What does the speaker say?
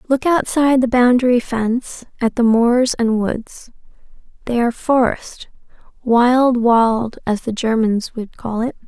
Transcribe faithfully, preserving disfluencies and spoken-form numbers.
Look outside the boundary fence at the moors and woods. They are forest, wild walled as the Germans would call it.